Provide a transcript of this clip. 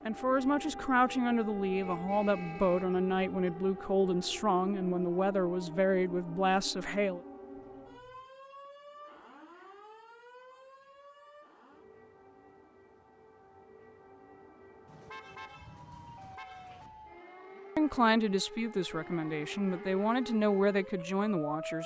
And for as much as crouching under the lee of a hauled-up boat on a night when it blew cold and strong, and when the weather was varied with blasts of hail, inclined to dispute this recommendation, but they wanted to know where they could join the watchers